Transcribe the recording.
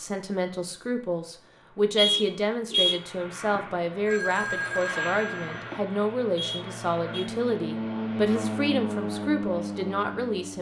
sentimental scruples, which, as he had demonstrated to himself by a very rapid course of argument, had no relation to solid utility. But his freedom from scruples did not release him